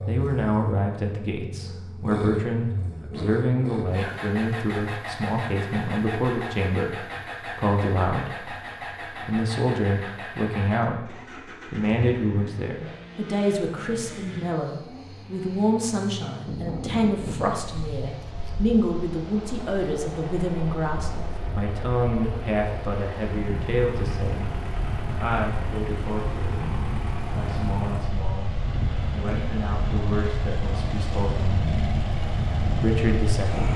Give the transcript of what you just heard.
They were now arrived at the gates, where Bertrand, observing the light glimmering through a small casement of the portal chamber, called aloud, and the soldier, looking out, demanded who was there. The days were crisp and mellow, with warm sunshine and a tang of frost in the air, mingled with the woodsy odours of the withering grasses. My tongue hath but a heavier tale to say. I will report by small and small, and ripen out the words that must be spoken. Richard II.